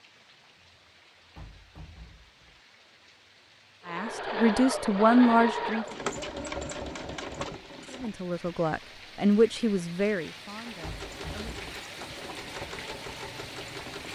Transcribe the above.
Last, reduced to one large drink given to little Gluck, and which he was very fond of.